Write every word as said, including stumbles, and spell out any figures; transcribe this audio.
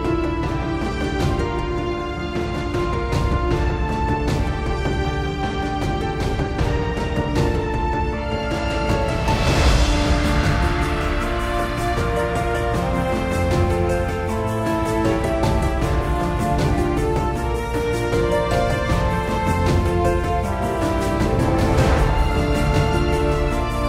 (no speech)